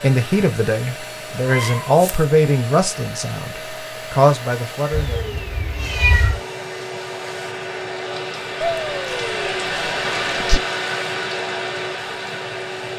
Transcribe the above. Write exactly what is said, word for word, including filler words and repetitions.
In the heat of the day, there is an all-pervading rustling sound caused by the fluttering of...